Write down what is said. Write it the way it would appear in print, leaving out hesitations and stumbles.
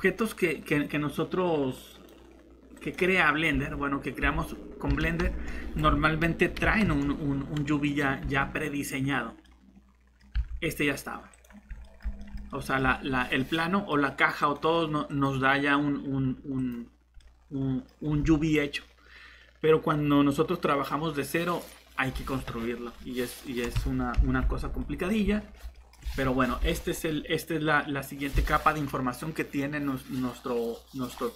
objetos que nosotros, que crea Blender, bueno, que creamos con Blender, normalmente traen un UV ya prediseñado. Este ya estaba. O sea, el plano o la caja o todo nos da ya un UV hecho. Pero cuando nosotros trabajamos de cero, hay que construirlo. Y es una cosa complicadilla. Pero bueno, esta es la siguiente capa de información que tiene nuestro